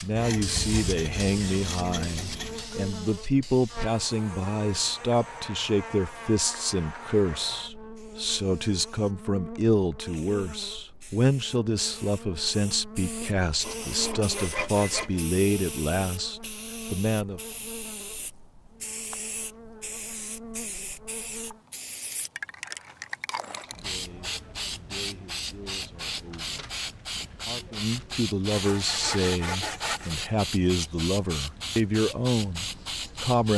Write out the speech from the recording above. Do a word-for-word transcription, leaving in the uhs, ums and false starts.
Now you see they hang me high, and the people passing by stop to shake their fists and curse. So 'tis come from ill to worse. When shall this slough of sense be cast, this dust of thoughts be laid at last? The man of hearken to the lovers say, and happy is the lover. Save your own comrade.